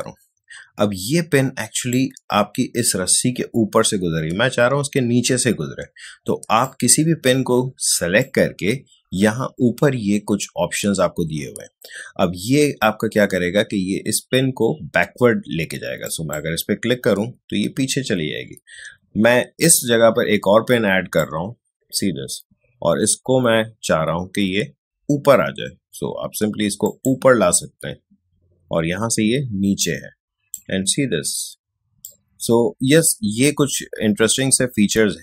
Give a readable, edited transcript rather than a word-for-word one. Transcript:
हूँ। अब ये पेन एक्चुअली आपकी इस रस्सी के ऊपर से गुजरी, मैं चाह रहा हूँ उसके नीचे से गुजरे। तो आप किसी भी पेन को सेलेक्ट करके यहाँ ऊपर ये कुछ ऑप्शंस आपको दिए हुए हैं। अब ये आपका क्या करेगा कि ये इस पेन को बैकवर्ड लेके जाएगा। सो मैं अगर इस पर क्लिक करूँ तो ये पीछे चली जाएगी। मैं इस जगह पर एक और पेन ऐड कर रहा हूँ, सी दिस, और इसको मैं चाह रहा हूँ कि ये ऊपर आ जाए। सो आप सिंपली इसको ऊपर ला सकते हैं और यहाँ से ये नीचे है, and see this. So yes, ये कुछ इंटरेस्टिंग से फीचर्स